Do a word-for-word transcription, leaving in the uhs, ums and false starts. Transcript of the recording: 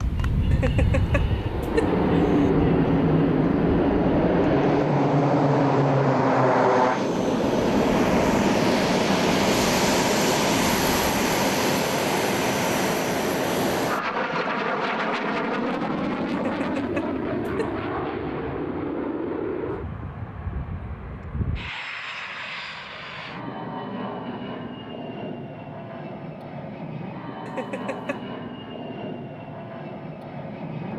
Ha ha ha.